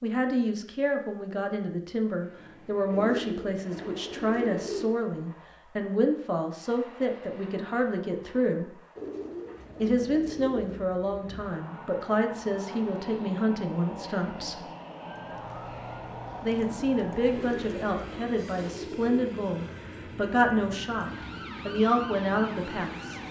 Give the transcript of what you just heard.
We had to use care when we got into the timber. There were marshy places which tried us sorely, and windfalls so thick that we could hardly get through. It has been snowing for a long time, but Clyde says he will take me hunting when it stops. They had seen a big bunch of elk headed by a splendid bull, but got no shot, and the elk went out of the pass.